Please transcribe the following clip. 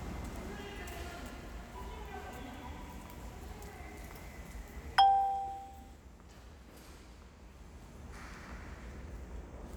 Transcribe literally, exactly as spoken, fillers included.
(no speech)